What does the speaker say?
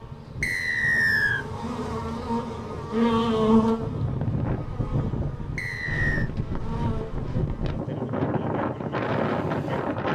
(no speech)